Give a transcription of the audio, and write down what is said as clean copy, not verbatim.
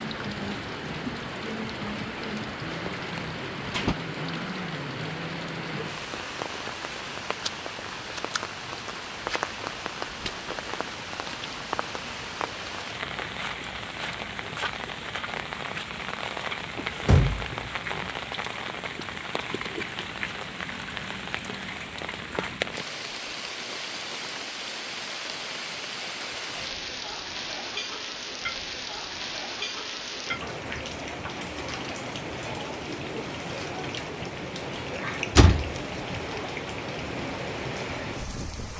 (no speech)